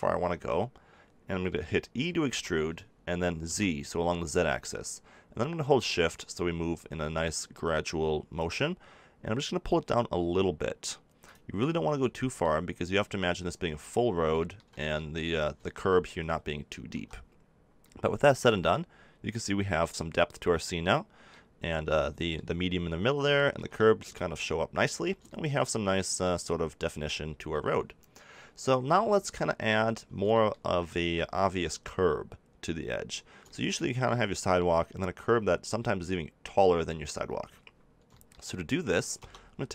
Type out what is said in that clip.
far I want to go. And I'm going to hit E to extrude, and then Z, so along the Z axis. And then I'm going to hold Shift so we move in a nice gradual motion. And I'm just going to pull it down a little bit. You really don't want to go too far because you have to imagine this being a full road and the curb here not being too deep. But with that said and done, you can see we have some depth to our scene now. And the medium in the middle there and the curbs kind of show up nicely. And we have some nice sort of definition to our road. So now let's kind of add more of a obvious curb to the edge. So usually you kind of have your sidewalk and then a curb that sometimes is even taller than your sidewalk. So to do this, I'm going to